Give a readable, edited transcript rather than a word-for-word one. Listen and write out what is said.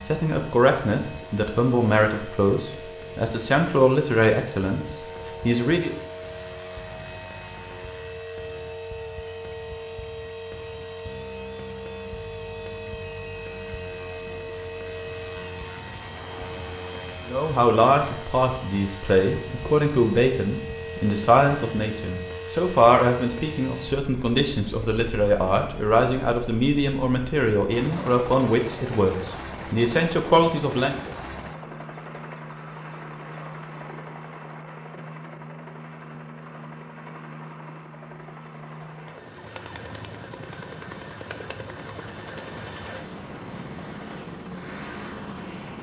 setting up correctness, that humble merit of prose, as the central literary excellence, he is really how large a part these play, according to Bacon, in the science of nature. So far I have been speaking of certain conditions of the literary art arising out of the medium or material in or upon which it works. The essential qualities of language